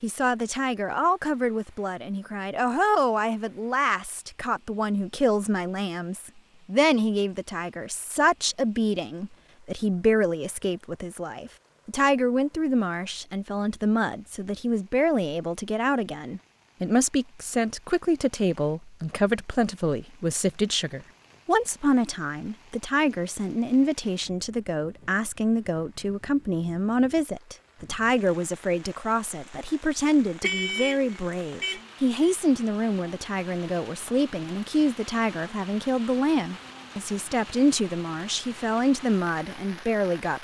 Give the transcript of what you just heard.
He saw the tiger all covered with blood, and he cried, "Oh-ho! I have at last caught the one who kills my lambs." Then he gave the tiger such a beating that he barely escaped with his life. The tiger went through the marsh and fell into the mud so that he was barely able to get out again. It must be sent quickly to table and covered plentifully with sifted sugar. Once upon a time, the tiger sent an invitation to the goat, asking the goat to accompany him on a visit. The tiger was afraid to cross it, but he pretended to be very brave. He hastened to the room where the tiger and the goat were sleeping and accused the tiger of having killed the lamb. As he stepped into the marsh, he fell into the mud and barely got